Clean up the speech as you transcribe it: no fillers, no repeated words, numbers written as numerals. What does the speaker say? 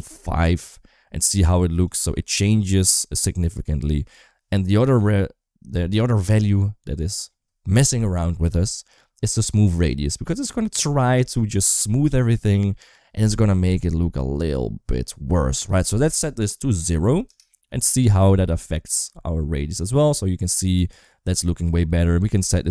5 and see how it looks. So it changes significantly. And the other value that is messing around with us is the smooth radius, because it's going to try to just smooth everything and it's going to make it look a little bit worse, right? So let's set this to 0 and see how that affects our radius as well. So you can see that's looking way better. We can set